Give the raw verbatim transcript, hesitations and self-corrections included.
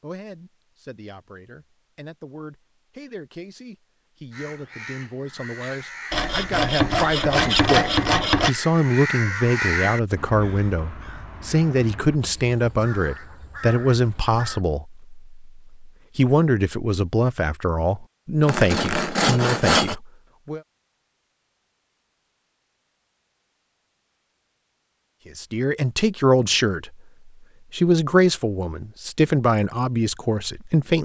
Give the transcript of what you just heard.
"Go ahead," said the operator, and at the word, "Hey there, Casey," he yelled at the dim voice on the wires, "I've got to have five thousand quick." He saw him looking vaguely out of the car window, saying that he couldn't stand up under it, that it was impossible. He wondered if it was a bluff after all. No, thank you. No, thank you. Well, yes, dear, and take your old shirt. She was a graceful woman, stiffened by an obvious corset, and faintly